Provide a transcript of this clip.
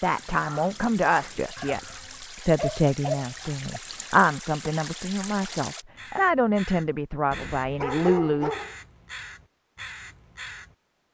"That time won't come to us just yet," said the Shaggy Man sternly. "I'm something of a singer myself, and I don't intend to be throttled by any Lulus."